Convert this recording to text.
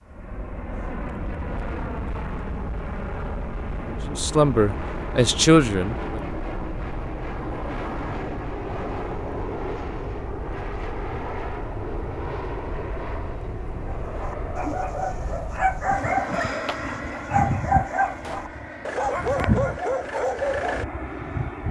slumber as children.